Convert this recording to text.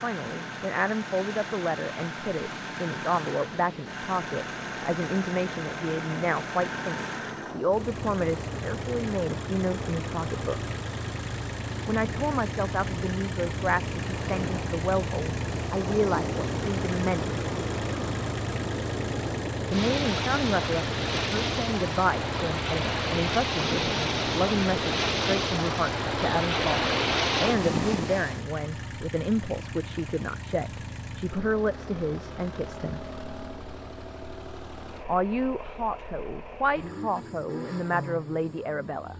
Finally, when Adam folded up the letter and put it in its envelope back in his pocket, as an intimation that he had now quite finished, the old diplomatist carefully made a few notes in his pocketbook. When I tore myself out of the Negro's grasp as he sank into the well-hole, I realized what freedom meant to me. The main and crowning recollection is her saying goodbye to Sam Kennedy and entrusting to him a loving message straight from her heart to Adam's father, and of his bearing when, with an impulse which she could not check, she put her lips to his and kissed him. "Are you hot-ho, quite hot-ho, in the matter of Lady Arabella?"